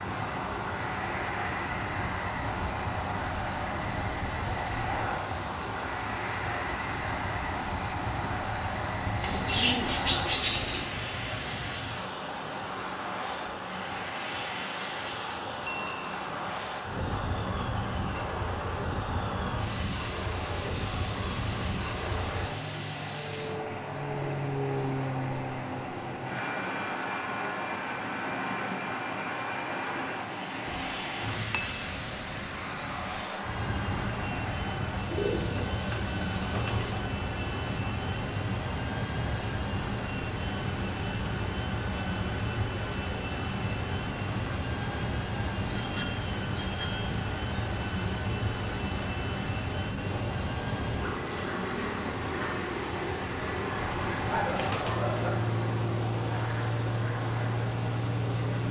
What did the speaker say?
(no speech)